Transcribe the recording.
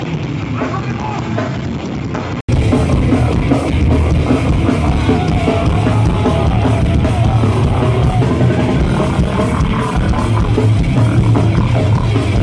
(no speech)